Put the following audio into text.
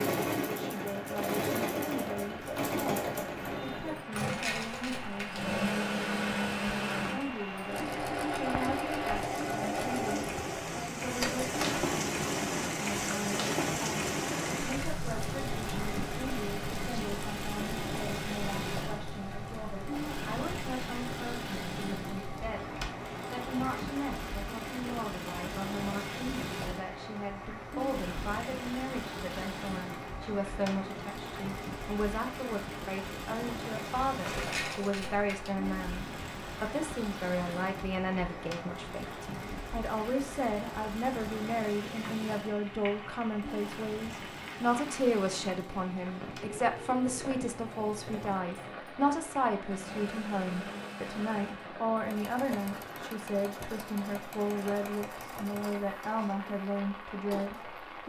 She was so much attached to, and was afterwards praised only to her father, who was a very stern man. But this seems very unlikely, and I never gave much faith to it. I'd always said I'd never be married in any of your dull, commonplace ways. Not a tear was shed upon him, except from the sweetest of all sweet eyes. Not a sigh pursued him home. But tonight, or any other night, she said, twisting her full red lips in a way that Alma had learned to dread,